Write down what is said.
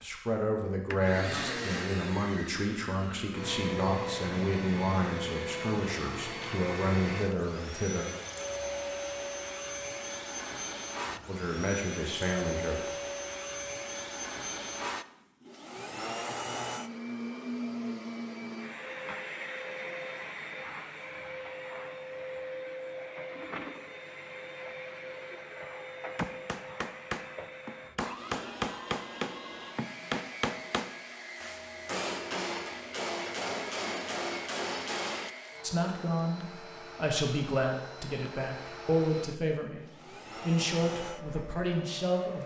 Spread over the grass, among the tree trunks, you could see dots and waving lines of skirmishers who are running hither and thither. Soldier measured his salmon joke. It's not gone. I shall be glad to get it back, or to favor me. In short, with a parting shove of